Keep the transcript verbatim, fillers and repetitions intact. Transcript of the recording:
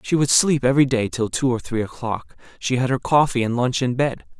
She would sleep every day till two or three o'clock. She had her coffee and lunch in bed.